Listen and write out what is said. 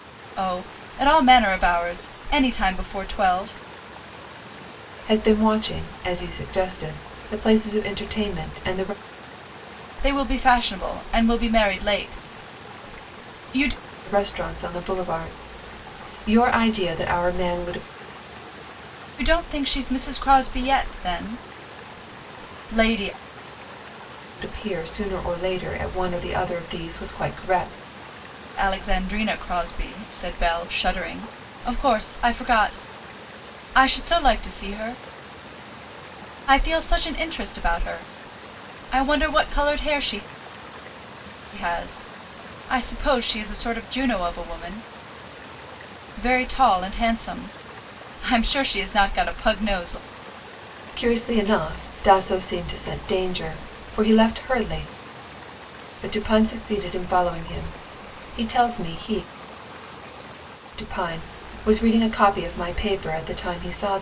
"Oh, at all manner of hours, any time before 12. Has been watching, as you suggested, the places of entertainment and the... They will be fashionable, and will be married late. You'd... Restaurants on the boulevards. Your idea that our man would... You don't think she's Mrs. Crosby yet, then? Lady... appear sooner or later at one or the other of these was quite correct. Alexandrina Crosby, said Belle, shuddering. Of course, I forgot. I should so like to see her. I feel such an interest about her. I wonder what colored hair she has. I suppose she is a sort of Juno of a woman. Very tall and handsome. I'm sure she has not got a pug nose. Curiously enough, Dasso seemed to scent danger, for he left hurriedly. But Dupin succeeded in following him. He tells me Dupin was reading a copy of my paper at the time he saw